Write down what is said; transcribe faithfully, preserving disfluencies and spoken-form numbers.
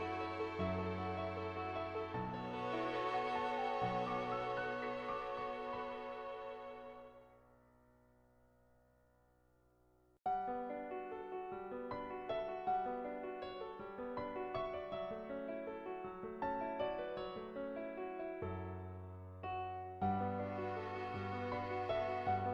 (no speech)